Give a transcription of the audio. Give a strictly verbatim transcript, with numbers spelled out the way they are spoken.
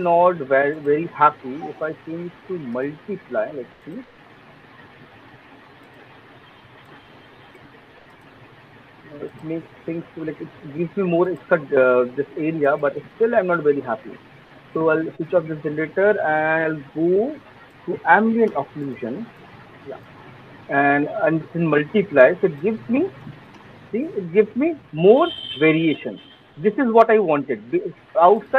not very, very happy if I change to multiply. Let's see. It makes things like it gives me more uh, this area, but still I'm not very happy. So I'll switch off this generator and I'll go to ambient occlusion. Yeah, and and in multiply, so it gives me, see, it gives me more variation. This is what I wanted. Outside